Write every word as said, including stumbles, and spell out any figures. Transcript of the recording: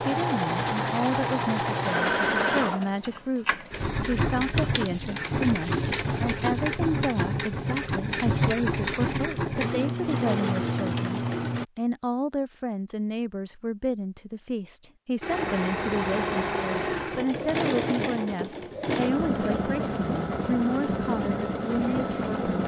fitting in and all that was necessary to secure the magic root. He stopped at the entrance to the nest, and everything fell out exactly as Brave had foretold. The day for the wedding was chosen, and all their friends and neighbours were bidden to the feast. He sent them into the woods and fields, but instead of looking for a nest they only played tricks on him. Remorse caught at the gloomiest purpose,